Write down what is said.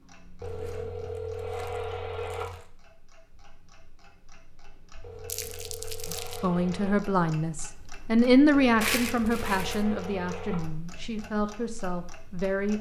Owing to her blindness, and in the reaction from her passion of the afternoon, she felt herself very